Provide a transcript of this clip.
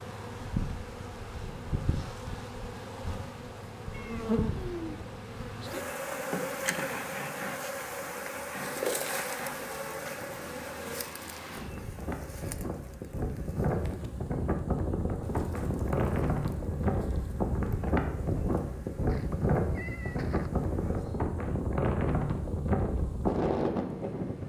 (no speech)